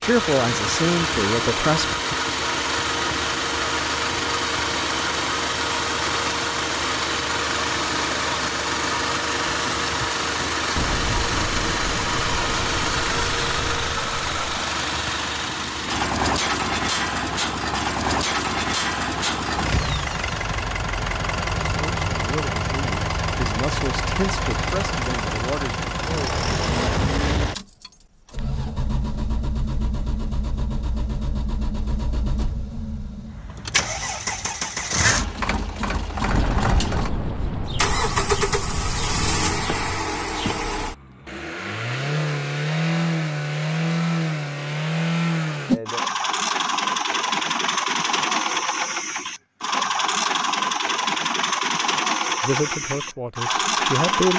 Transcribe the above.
cheerful as the same tree at the press. His muscles tense to press against the water's flow. Visited her quarters. She had been